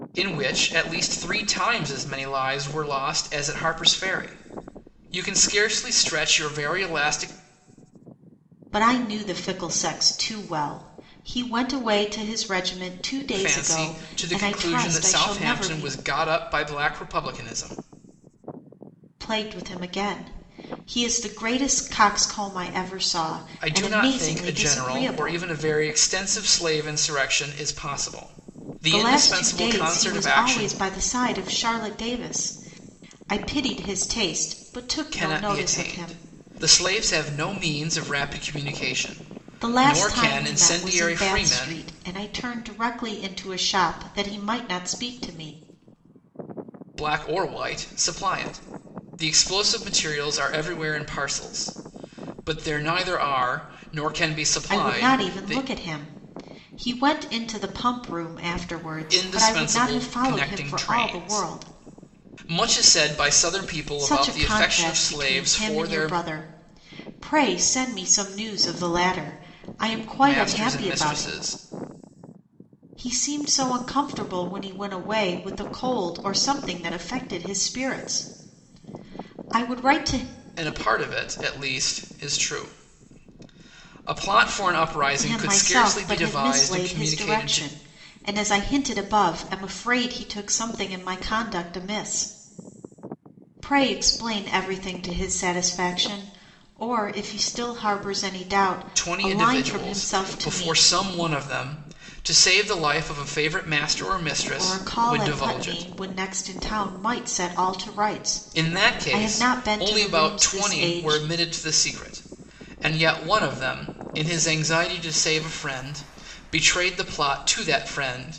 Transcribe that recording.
in which at least 3 times as many lives were lost as at Harper's Ferry. You can scarcely stretch your very elastic... But I knew the fickle sex too well. He went away to his regiment 2 days ago, to the conclusion that Southampton was got up by black republicanism. Plagued with him again. He is the greatest coxcomb I ever saw. I do not think a general or even a very extensive slave insurrection is possible. The indispensable concert of action. Always by the side of Charlotte Davis. I pitied his taste, but took no notice of him. The slaves have no means of rapid communication. The last time we met was in Bath Street, and I turned directly into a shop that he might not speak to me. Black or white, supply it. The explosive materials are everywhere in parcels, but there neither are, nor can be supplied. I would not even look at him. He went into the pump room afterwards, but I would not have followed him for all the world. Much is said by Southern people about the affection of slaves for their brother. Pray send me some news of the latter. I am quite unhappy about it. He seemed so uncomfortable when he went away with a cold or something that affected his spirits. I would write to... And a part of it, at least, is true. A plot for an uprising could scarcely be devised and communicated. And as I hinted above, am afraid he took something in my conduct amiss. Pray explain everything to his satisfaction, or, if he still harbors any doubt, 20 individuals, before some one of them, to save the life of a favorite master or mistress, would divulge it. When next in town might set all to rights. In that case, only about 20 were admitted to the secret, and yet one of them, in his anxiety to save a friend, betrayed the plot to that friend,